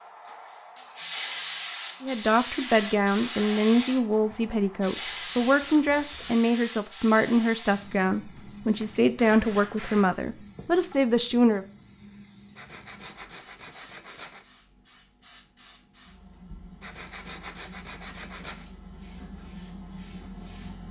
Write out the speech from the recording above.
She had doffed her bedgown and linsey-woolsey petticoat, her working dress, and made herself smart in her stuff gown, when she sate down to work with her mother. "Let us save the schooner."